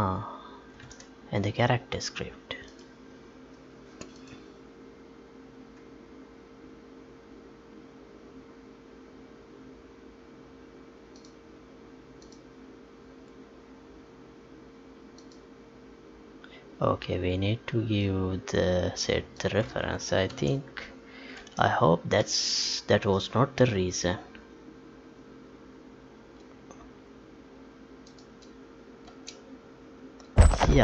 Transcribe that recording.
and the character script. Okay, we need to give set the reference. I hope that was not the reason.